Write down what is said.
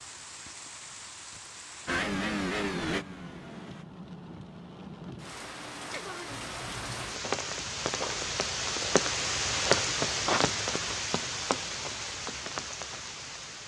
(no speech)